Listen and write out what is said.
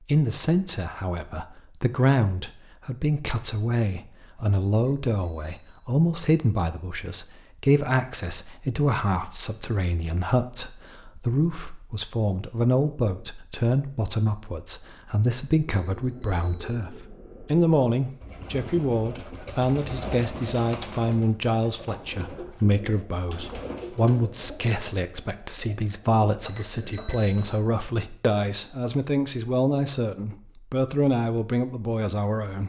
In the centre, however, the ground had been cut away, and a low doorway, almost hidden by the bushes, gave access into a half-subterranean hut. The roof was formed of an old boat turned bottom upwards, and this had been covered with brown turf. In the morning, Geoffrey Ward found that his guest desired to find one Giles Fletcher, maker of bows. One would scarcely expect to see these varlets of the city playing so roughly. Dies, as methinks is well nigh certain. Bertha and I will bring up the boy as our own.